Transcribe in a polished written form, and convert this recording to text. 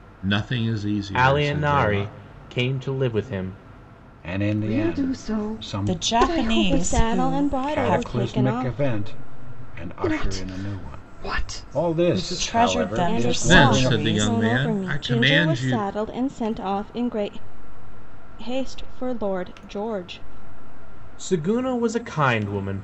Nothing is easy. Ali and Nari came to live with him. And in the end, the Japanese cataclysmic event and usher in a new one. What? All this, however, then, said the young man, I command you. Ginger was saddled and sent off in great haste for Lord George. Suguna was a kind woman,